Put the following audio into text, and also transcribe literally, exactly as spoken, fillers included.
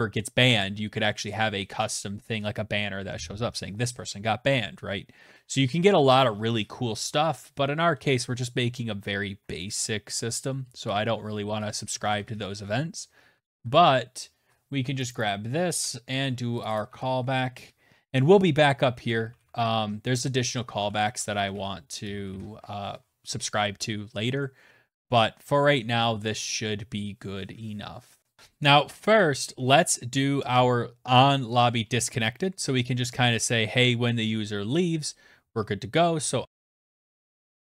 gets banned, you could actually have a custom thing like a banner that shows up saying this person got banned, right? So you can get a lot of really cool stuff, but in our case, we're just making a very basic system. So I don't really want to subscribe to those events, but we can just grab this and do our callback, and we'll be back up here. Um, there's additional callbacks that I want to uh, subscribe to later, but for right now, this should be good enough. Now, first, let's do our on lobby disconnected. So we can just kind of say, hey, when the user leaves, we're good to go. So